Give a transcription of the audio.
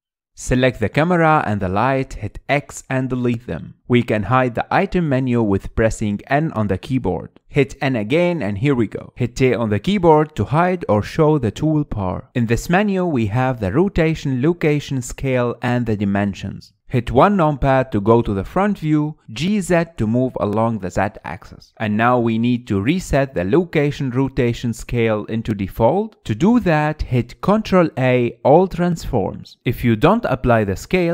Select the camera and the light, hit X and delete them. We can hide the item menu with pressing N on the keyboard. Hit N again and here we go. Hit T on the keyboard to hide or show the toolbar. In this menu we have the rotation, location, scale and the dimensions. Hit 1 numpad to go to the front view, GZ to move along the Z axis. And now we need to reset the location, rotation, scale into default. To do that, hit Ctrl A, all transforms. If you don't apply the scale,